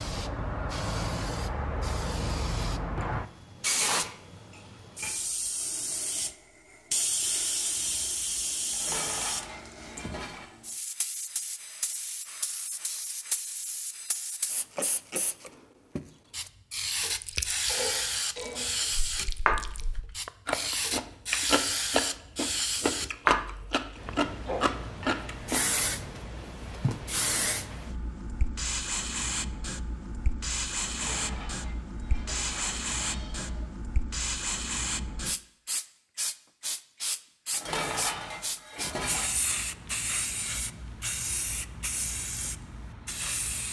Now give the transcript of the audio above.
(no speech)